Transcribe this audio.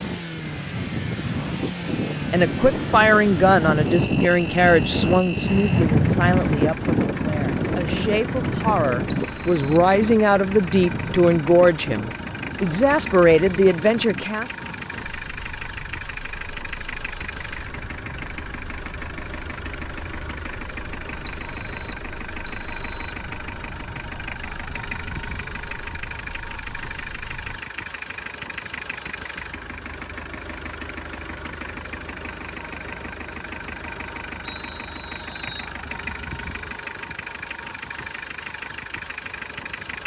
And a quick-firing gun on a disappearing carriage swung smoothly and silently up from the flare. A shape of horror was rising out of the deep to engorge him. Exasperated, the adventurer cast